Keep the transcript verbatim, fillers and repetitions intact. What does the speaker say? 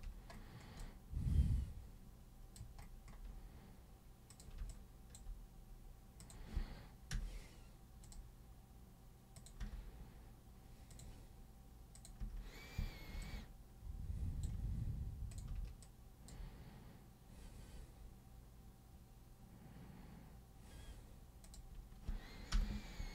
(no speech)